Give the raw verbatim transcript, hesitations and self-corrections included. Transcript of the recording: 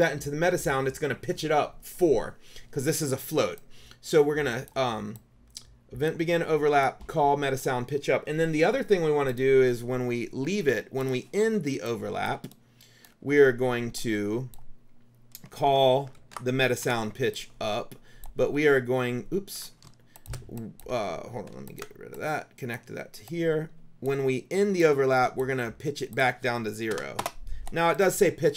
that into the meta sound, it's going to pitch it up four because this is a float. So we're going to um, event begin overlap, call meta sound, pitch up. And then the other thing we want to do is when we leave it, when we end the overlap, we are going to call the meta sound pitch up, but we are going, oops, uh, hold on, let me get rid of that, connect that to here. When we end the overlap, we're going to pitch it back down to zero. Now it does say pitch